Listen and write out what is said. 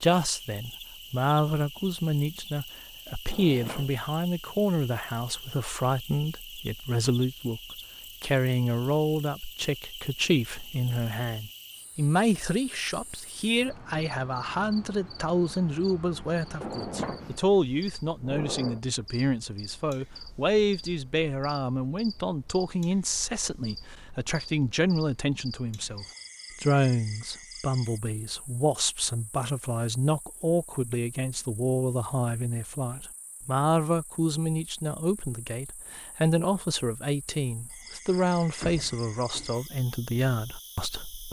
Just then Mavra Kuzminichna appeared from behind the corner of the house with a frightened yet resolute look, carrying a rolled-up check kerchief in her hand. "In my 3 shops here I have 100,000 rubles worth of goods." The tall youth, not noticing the disappearance of his foe, waved his bare arm and went on talking incessantly, attracting general attention to himself. Drones, bumblebees, wasps and butterflies knock awkwardly against the wall of the hive in their flight. Mavra Kuzminichna opened the gate, and an officer of 18, with the round face of a Rostov, entered the yard.